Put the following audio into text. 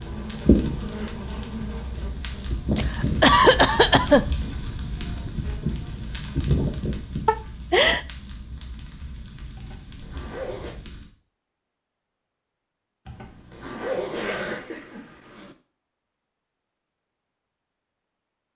(no speech)